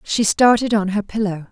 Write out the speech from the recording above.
She started on her pillow.